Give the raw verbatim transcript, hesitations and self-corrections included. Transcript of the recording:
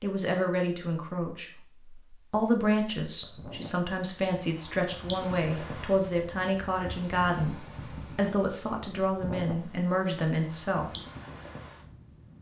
it was ever ready to encroach. All the branches, she sometimes fancied, stretched one way, towards their tiny cottage and garden, as though it sought to draw them in and merge them in itself.